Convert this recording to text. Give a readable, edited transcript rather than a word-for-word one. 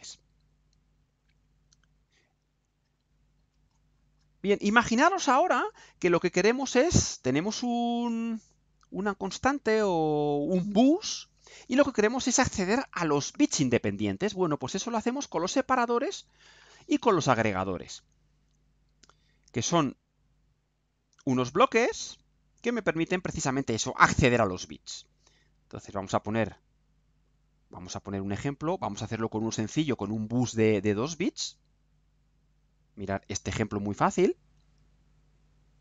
Bien, imaginaros ahora que lo que queremos es, tenemos una constante o un bus, y lo que queremos es acceder a los bits independientes. Bueno, pues eso lo hacemos con los separadores y con los agregadores, que son unos bloques que me permiten precisamente eso, acceder a los bits. Entonces vamos a poner un ejemplo, vamos a hacerlo con uno sencillo, con un bus de 2 bits. Mirad este ejemplo muy fácil.